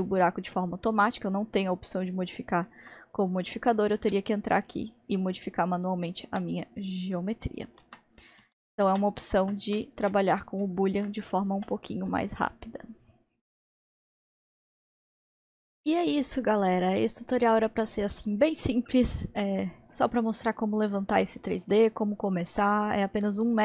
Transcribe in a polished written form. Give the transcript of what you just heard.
o buraco de forma automática, eu não tenho a opção de modificar como modificador, eu teria que entrar aqui e modificar manualmente a minha geometria. Então é uma opção de trabalhar com o Boolean de forma um pouquinho mais rápida. E é isso, galera. Esse tutorial era para ser assim bem simples, só para mostrar como levantar esse 3D, como começar. É apenas um